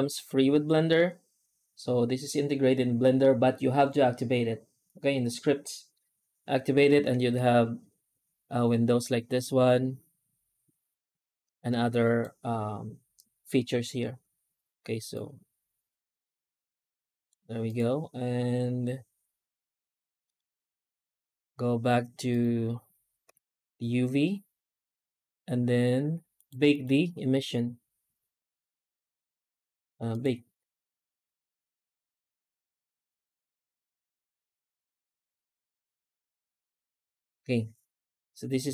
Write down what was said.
comes free with Blender. So this is integrated in Blender, but you have to activate it. Okay, in the scripts, activate it, and you'd have windows like this one and other features here. Okay, so there we go, and go back to the UV and then bake the emission. Bake. Okay, so this is